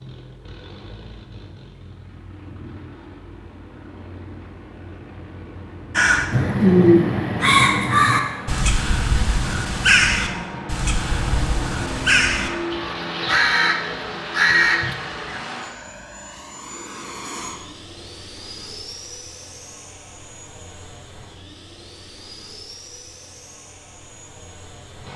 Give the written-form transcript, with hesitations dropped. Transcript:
(no speech)